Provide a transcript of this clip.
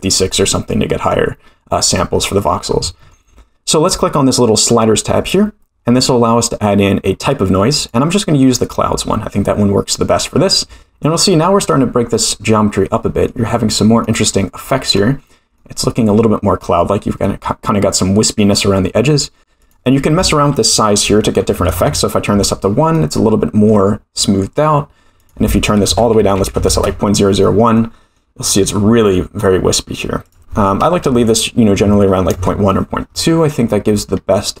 D6 or something to get higher samples for the voxels. So let's click on this little sliders tab here, and this will allow us to add in a type of noise, and I'm just going to use the clouds one. I think that one works the best for this. And we'll see now we're starting to break this geometry up a bit. You're having some more interesting effects here. It's looking a little bit more cloud-like. You've kind of got some wispiness around the edges. And you can mess around with this size here to get different effects. So if I turn this up to 1, it's a little bit more smoothed out. And if you turn this all the way down, let's put this at like 0.001, you'll see it's really very wispy here. I like to leave this, generally around like 0.1 or 0.2. I think that gives the best